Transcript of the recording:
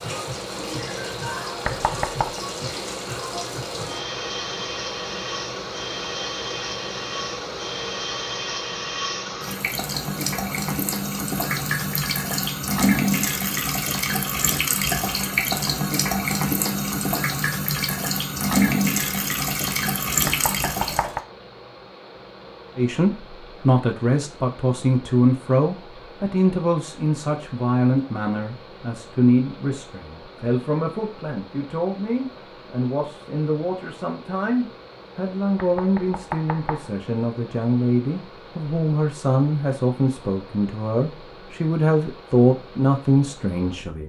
Not at rest, but tossing to and fro at intervals in such violent manner as to need restraint. Fell from a foot length, you told me, and was in the water some time. Had Llangollen been still in possession of the young lady, of whom her son has often spoken to her, she would have thought nothing strange of it.